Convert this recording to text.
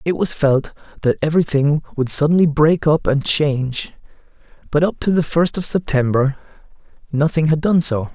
It was felt that everything would suddenly break up and change. But up to the 1st of September, nothing had done so.